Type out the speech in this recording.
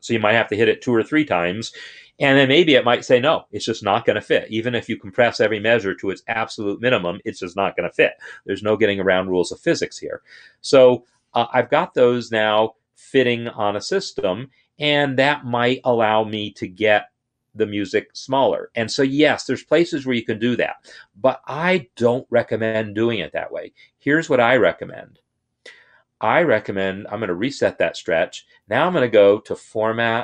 So you might have to hit it 2 or 3 times. And then maybe it might say, no, it's just not going to fit. Even if you compress every measure to its absolute minimum, it's just not going to fit. There's no getting around rules of physics here. So I've got those now fitting on a system, and that might allow me to get the music smaller. And so, yes, there's places where you can do that, but I don't recommend doing it that way. Here's what I recommend. I'm going to reset that stretch. Now I'm going to go to Format,